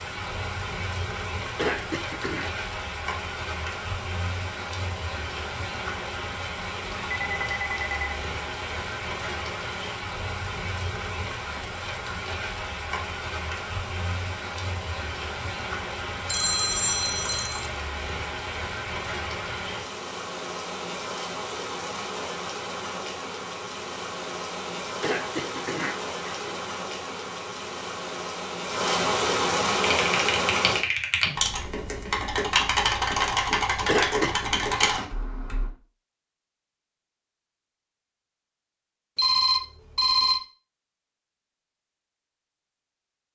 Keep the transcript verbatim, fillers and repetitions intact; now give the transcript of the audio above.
(no speech)